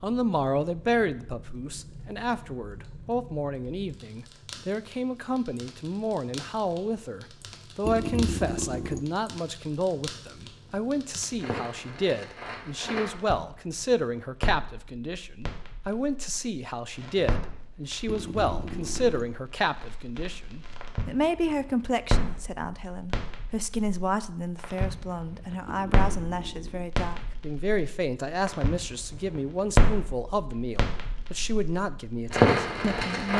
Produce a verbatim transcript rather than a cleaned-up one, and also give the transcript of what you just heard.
On the morrow they buried the papoose, and afterward, both morning and evening, there came a company to mourn and howl with her. Though I confess I could not much condole with them, I went to see how she did, and she was well, considering her captive condition. I went to see how she did, and she was well, considering her captive condition. It may be her complexion, said Aunt Helen. Her skin is whiter than the fairest blonde, and her eyebrows and lashes very dark. Being very faint, I asked my mistress to give me one spoonful of the meal, but she would not give me a taste.